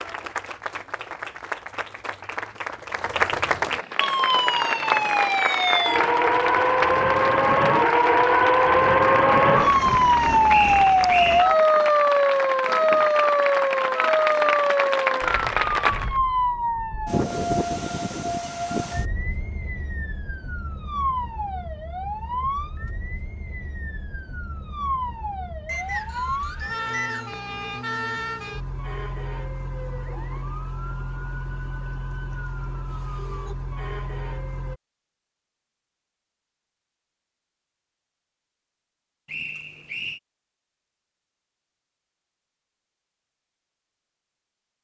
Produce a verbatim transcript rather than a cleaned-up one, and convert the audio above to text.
(no speech)